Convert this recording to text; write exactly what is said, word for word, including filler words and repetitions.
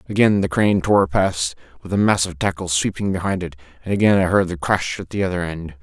Again the crane tore past, with a massive tackle sweeping behind it, and again I heard the crash at the other end.